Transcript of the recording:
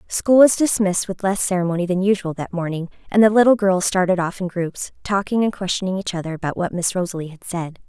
School was dismissed with less ceremony than usual that morning, and the little girls started off in groups, talking and questioning each other about what Miss Rosalie had said.